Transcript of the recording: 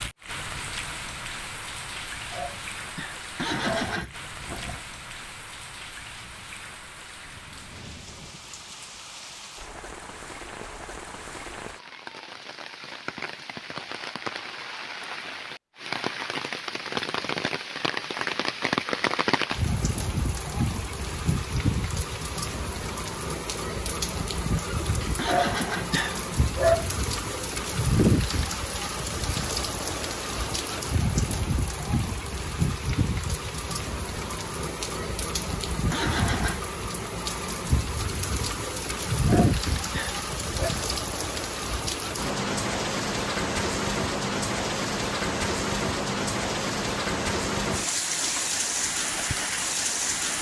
(no speech)